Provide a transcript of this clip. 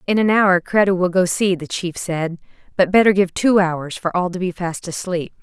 "In an hour Credo will go see," the chief said, "but better give 2 hours for all to be fast asleep."